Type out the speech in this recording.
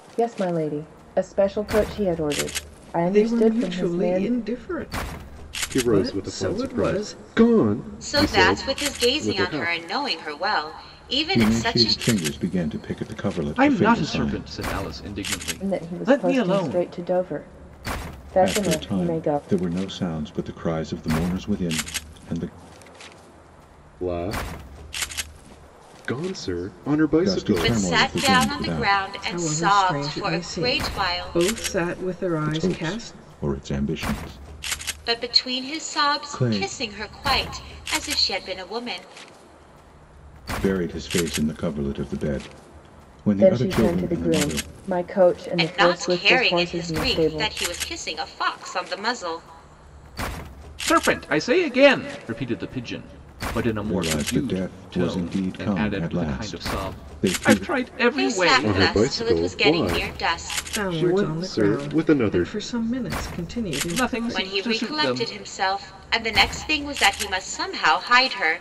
Yes, my lady. A special coach he had ordered. I understood from his man... indifferent. He rose with a fine surprise. Gone! So that's with his gazing on her and knowing her well, even at such a... His fingers began to pick at the coverlet. I'm not a servant, said Alice indignantly. And that he was posting straight to Dover. That's enough, he may go. There were no sounds but the cries of the mourners within, and the... Gone, sir, on her bicycle. But sat down on the ground and sobbed for a great while. Both sat with their eyes cast. Or its ambitions. But between his sobs, kissing her quite, as if she had been a woman. Buried his face in the coverlet of the bed. When the other children to the groom, my coach and the first swiftest horses in the stable. That he was kissing a fox on the muzzle. Serpent, I say again, repeated the pigeon, but in a more subdued tone, and added with a kind of sob, I've tried every way. They sat with us till it was getting near dusk. She went, sir, with another. For some minutes continued. Nothing. When he recollected himself, and the next thing was that he must somehow hide her.